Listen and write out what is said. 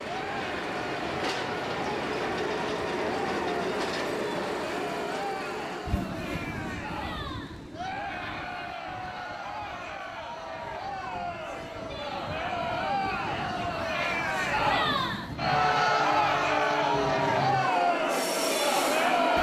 (no speech)